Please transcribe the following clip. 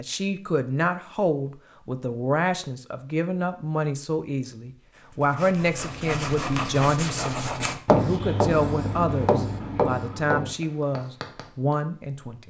She could not hold with the rashness of giving up money so easily, while her next of kin would be John himself, and who could tell what others by the time she was 21.